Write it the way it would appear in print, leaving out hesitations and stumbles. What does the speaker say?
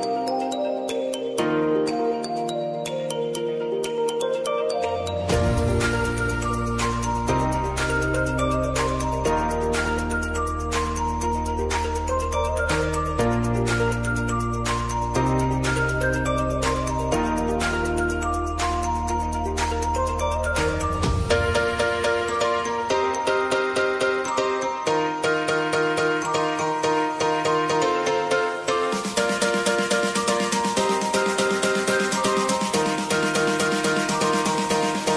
(no speech)